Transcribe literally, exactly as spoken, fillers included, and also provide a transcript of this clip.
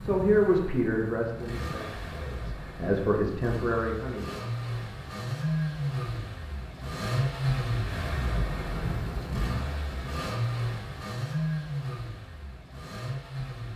So here was Peter dressed in as for his temporary honeymoon.